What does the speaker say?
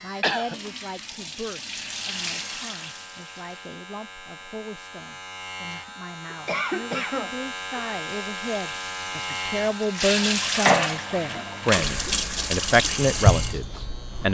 My head was like to burst, and my tongue was like a lump of holystone in my mouth. Where was the blue sky overhead? But the terrible burning sun was there. Friends and affectionate relatives, and